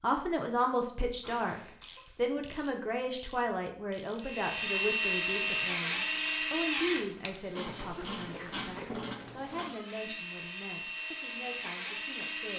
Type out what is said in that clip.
Often it was almost pitch dark. Then would come a grayish twilight where it opened out to the width of a decent lane. "Oh, indeed," I said with a pompous amount of respect, though I hadn't a notion what he meant. "This is no time for too much gaiety."